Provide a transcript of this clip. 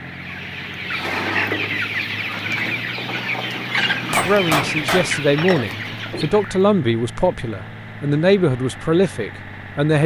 Growing since yesterday morning, for Dr. Lumbey was popular, and the neighbourhood was prolific, and there had